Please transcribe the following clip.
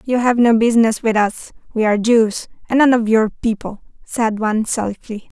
"You have no business with us. We are Jews, and none of your people," said one sulkily.